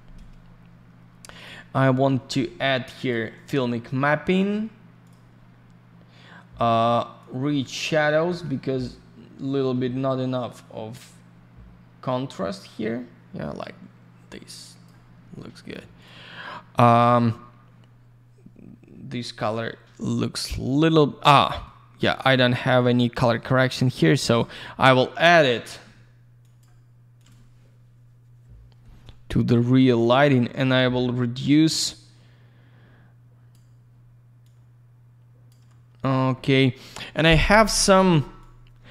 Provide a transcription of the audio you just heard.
I want to add here filmic mapping, reach shadows, because a little bit not enough of contrast here. Yeah, like this looks good. This color looks little, yeah, I don't have any color correction here, so I will add it to the real lighting, and I will reduce. Okay, and I have some